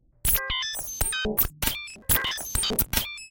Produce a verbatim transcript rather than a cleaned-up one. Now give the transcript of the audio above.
(no speech)